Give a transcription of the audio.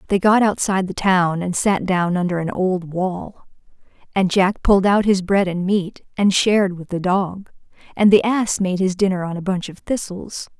They got outside the town and sat down under an old wall. And Jack pulled out his bread and meat and shared with the dog, and the ass made his dinner on a bunch of thistles.